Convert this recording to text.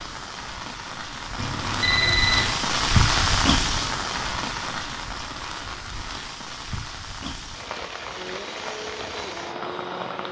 (no speech)